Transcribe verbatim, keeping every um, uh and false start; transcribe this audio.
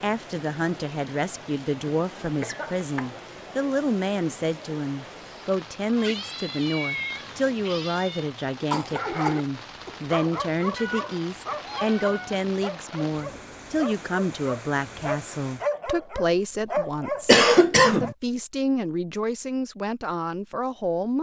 After the hunter had rescued the dwarf from his prison, the little man said to him, "Go ten leagues to the north till you arrive at a gigantic pond. Then turn to the east and go ten leagues more till you come to a black castle." Took place at once, and the feasting and rejoicings went on for a whole month.